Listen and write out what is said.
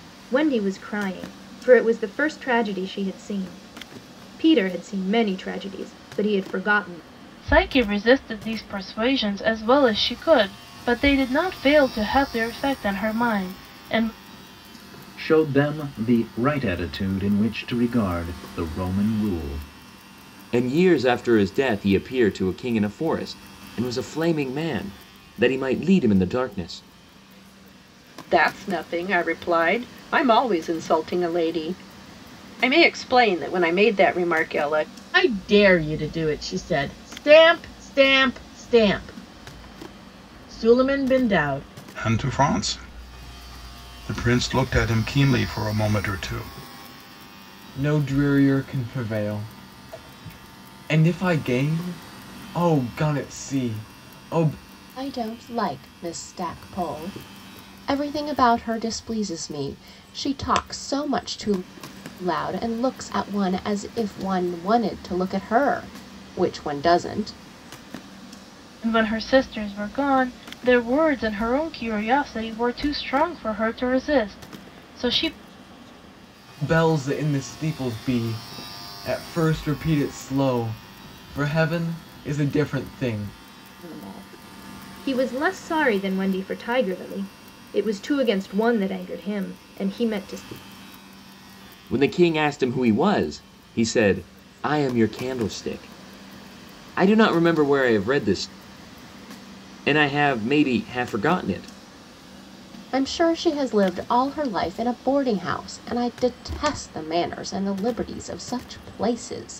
Wendy was crying, for it was the first tragedy she had seen. Peter had seen many tragedies, but he had forgotten. Psyche resisted these persuasions as well as she could, but they did not fail to have their effect on her mind, and showed them the right attitude in which to regard the Roman rule. And years after his death he appeared to a king in a forest, and was a flaming man, that he might lead him in the darkness. "That's nothing," I replied. "I'm always insulting a lady." I may explain that when I made that remark, Ella... "I dare you to do it," she said. "Stamp, stamp, stamp." Suleiman bin Daoud. "And to France?" The prince looked at him keenly for a moment or two. "No drearier can prevail. And if I gain, oh, God at sea, oh..." "I don't like Miss Stackpole. Everything about her displeases me. She talks so much too loud and looks at one as if one wanted to look at her, which one doesn't." And when her sisters were gone, their words and her own curiosity were too strong for her to resist, so she... "Bells that in the steeples be, at first repeat it slow, for heaven is a different thing." He was less sorry than Wendy for Tiger Lily. It was 2 against 1 that angered him, and he meant to speak. When the king asked him who he was, he said, "I am your candlestick." I do not remember where I have read this, and I have maybe half forgotten it. "I'm sure she has lived all her life in a boarding house, and I detest the manners and the liberties of such places."